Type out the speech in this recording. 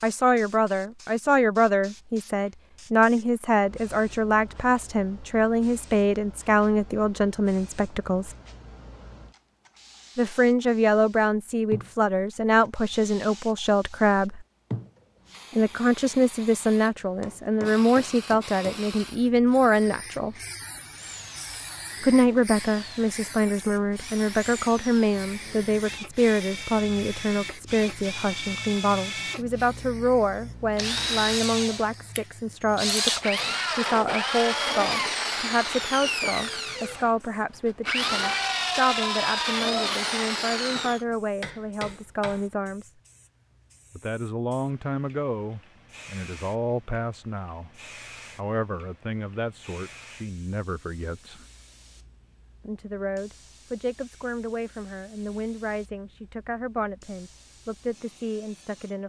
"I saw your brother, he said, nodding his head as Archer lagged past him, trailing his spade and scowling at the old gentleman in spectacles. The fringe of yellow-brown seaweed flutters, and out pushes an opal-shelled crab. And the consciousness of this unnaturalness and the remorse he felt at it made him even more unnatural. "Good night, Rebecca," Mrs. Flanders murmured, and Rebecca called her ma'am, though they were conspirators plotting the eternal conspiracy of hush and clean bottles. He was about to roar when, lying among the black sticks and straw under the cliff, he saw a whole skull, perhaps a cow's skull, a skull perhaps with the teeth in it. Sobbing but absent-mindedly, he ran farther and farther away until he held the skull in his arms. "But that is a long time ago, and it is all past now. However, a thing of that sort she never forgets." Into the road, but Jacob squirmed away from her, and the wind rising, she took out her bonnet pin, looked at the sea, and stuck it in a